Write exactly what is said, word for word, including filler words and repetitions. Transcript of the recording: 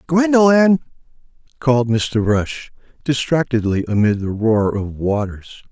"Gwendolen!" called Mister Rush, distractedly amid the roar of waters.